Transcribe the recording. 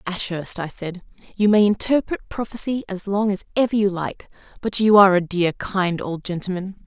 "Ashurst," I said, "you may interpret prophecy as long as ever you like, but you are a dear, kind old gentleman.